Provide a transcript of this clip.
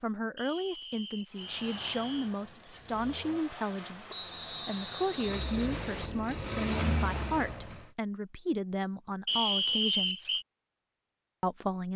From her earliest infancy, she had shown the most astonishing intelligence, and the courtiers knew her smart sayings by heart and repeated them on all occasions without falling